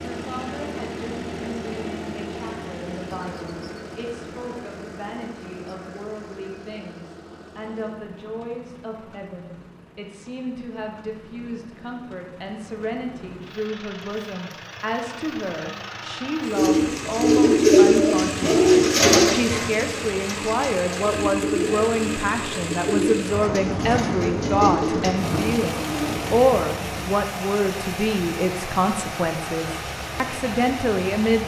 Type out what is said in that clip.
Her father had just been reading a chapter in the Bible. It spoke of the vanity of worldly things and of the joys of heaven. It seemed to have diffused comfort and serenity through her bosom. As to her, she loved almost unconsciously. She scarcely inquired what was the growing passion that was absorbing every thought and feeling, or what were to be its consequences. Accidentally, amid